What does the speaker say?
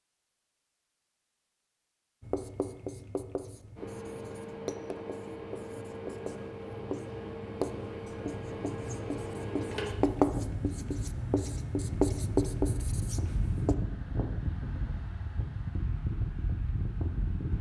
(no speech)